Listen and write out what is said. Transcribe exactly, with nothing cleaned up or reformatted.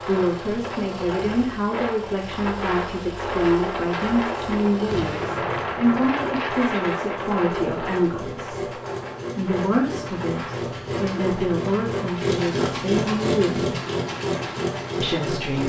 We will first make evident how the reflection fact is explained by these two rules, and consider precise equality of angles. And the worst of it is that their work considers the same rule. Stream.